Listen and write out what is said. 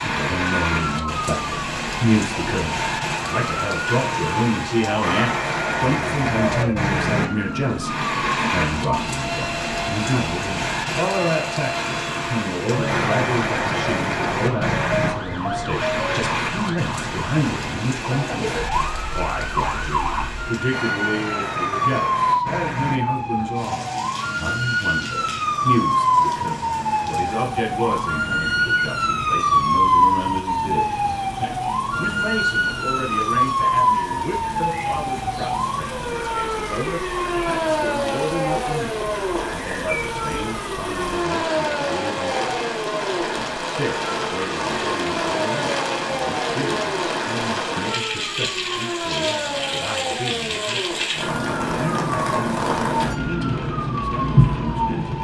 News to come. I'd like to have a talk to him and see how he acts. Don't think I'm telling you this out of mere jealousy. I'm wrong. Follow that tactic. Come over and ride over back to Sheen to go out to the new station. Just a few lengths behind you in this country. Why, particularly if you're jealous, as many husbands are. I wonder. News to come. What his object was in coming to the Johnson place and knows and remembers he did. Miss Mason has already arranged to have me whipped her father's cross. This case is over. That's more than what we need. And by the same still, where is the